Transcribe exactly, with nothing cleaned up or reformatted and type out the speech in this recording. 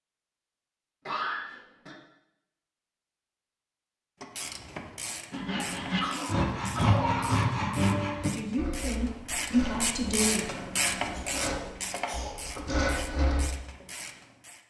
You have to do it.